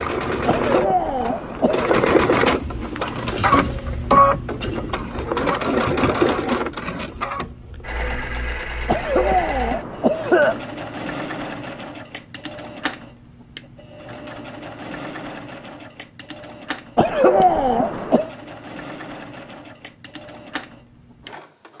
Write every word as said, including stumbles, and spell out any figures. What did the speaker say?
(no speech)